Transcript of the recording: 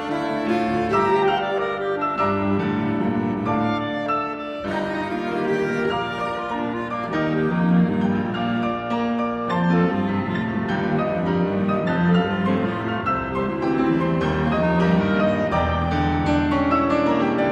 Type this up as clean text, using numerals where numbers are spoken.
(no speech)